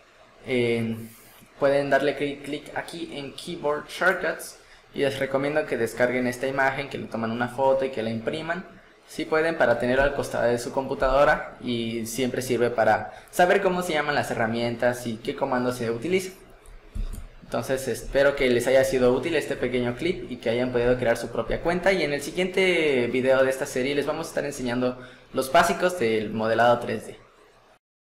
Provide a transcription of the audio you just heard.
pueden darle clic aquí en Keyboard Shortcuts y les recomiendo que descarguen esta imagen, que le tomen una foto y que la impriman, si pueden, para tenerlo al costado de su computadora, y siempre sirve para saber cómo se llaman las herramientas y qué comandos se utilizan. Entonces espero que les haya sido útil este pequeño clip y que hayan podido crear su propia cuenta, y en el siguiente video de esta serie les vamos a estar enseñando los básicos del modelado 3D.